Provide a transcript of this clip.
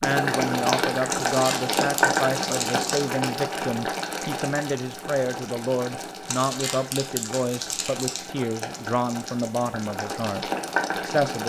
And when he offered up to God the sacrifice of the saving victim, he commended his prayer to the Lord, not with uplifted voice, but with tears drawn from the bottom of his heart. Accessible